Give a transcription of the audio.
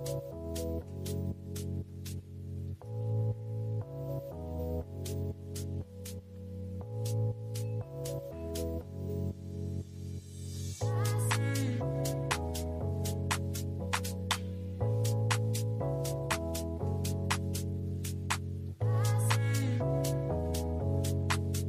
(no speech)